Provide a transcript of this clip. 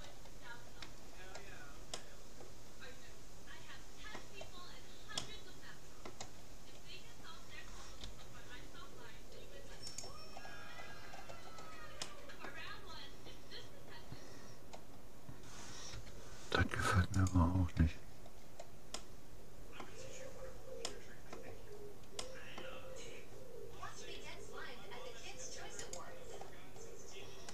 Das gefällt mir aber auch nicht.